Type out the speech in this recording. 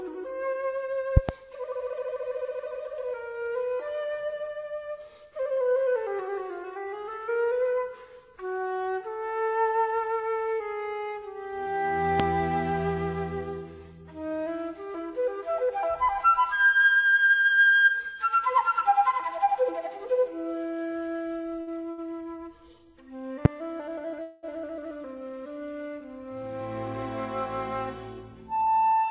(no speech)